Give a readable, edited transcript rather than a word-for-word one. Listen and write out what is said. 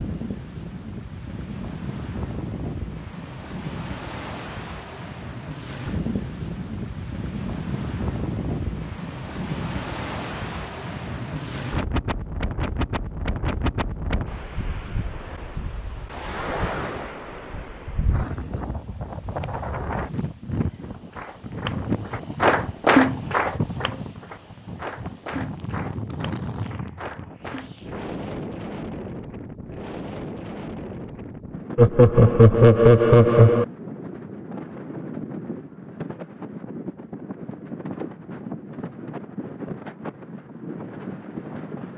(no speech)